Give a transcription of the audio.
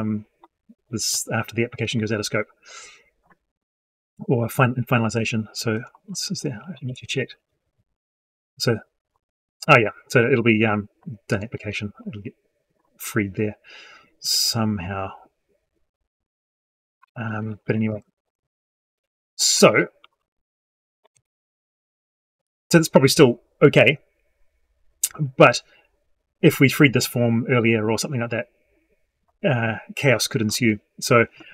after the application goes out of scope or finalization. So this is there. I haven't actually checked. So, oh yeah, so it'll be done application. It'll get freed there somehow. But anyway, so it's probably still okay. But if we freed this form earlier or something like that, chaos could ensue. So